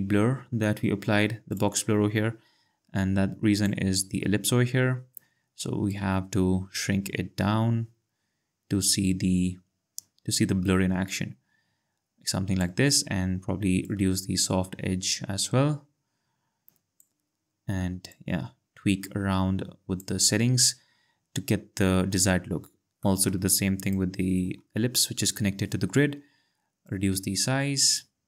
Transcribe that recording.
blur that we applied, the box blur over here, and that reason is the ellipse over here. So we have to shrink it down to see the blur in action, something like this, and probably reduce the soft edge as well. And yeah, tweak around with the settings to get the desired look. Also do the same thing with the ellipse, which is connected to the grid. Reduce the size